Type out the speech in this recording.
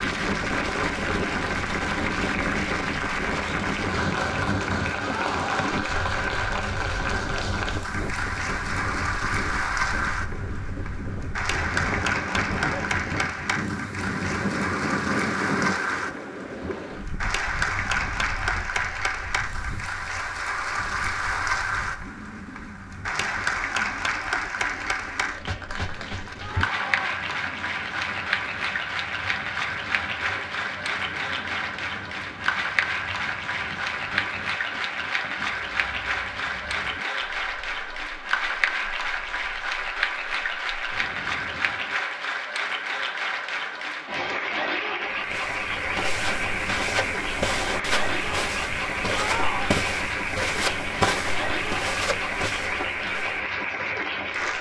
(no speech)